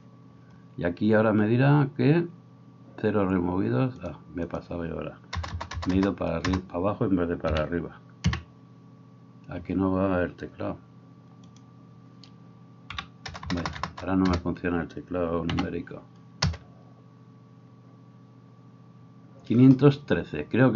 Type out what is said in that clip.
Y aquí ahora me dirá que 0 removidos. Me he pasado yo ahora. Me he ido para abajo en vez de para arriba. Aquí no va a haber teclado. Bueno, ahora no me funciona el teclado numérico. 513, creo